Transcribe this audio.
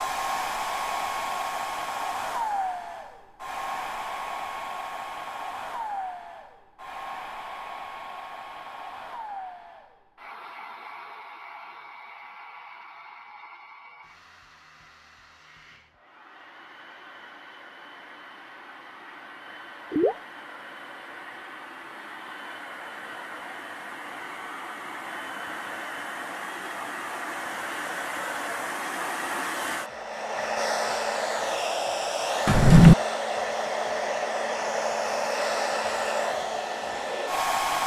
(no speech)